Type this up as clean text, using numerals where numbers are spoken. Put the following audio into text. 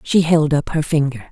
She held up her finger.